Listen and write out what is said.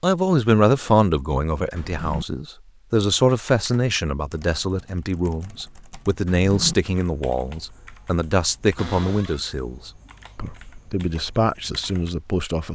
I've always been rather fond of going over empty houses. There's a sort of fascination about the desolate, empty rooms, with the nails sticking in the walls and the dust thick upon the windowsills. They'd be dispatched as soon as the post office